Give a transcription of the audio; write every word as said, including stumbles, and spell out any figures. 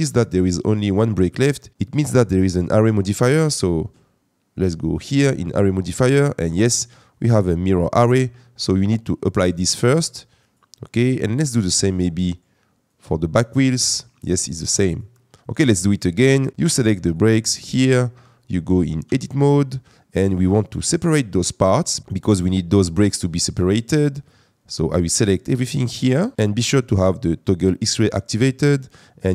is that there is only one break left. It means that there is an array modifier. So let's go here in array modifier. And yes, we have a mirror array. So we need to apply this first. Okay, and let's do the same maybe for the back wheels. Yes, it's the same. Okay, let's do it again. You select the brakes here. You go in edit mode. And we want to separate those parts because we need those brakes to be separated. So I will select everything here and be sure to have the toggle X-ray activated. And